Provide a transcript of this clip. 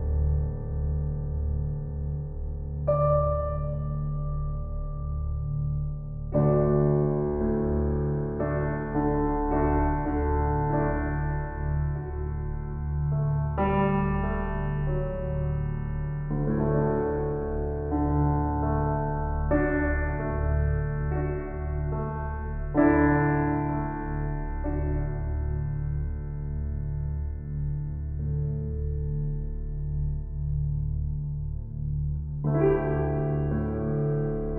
(no speech)